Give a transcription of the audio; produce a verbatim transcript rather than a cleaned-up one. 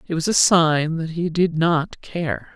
It was a sign that he did not care.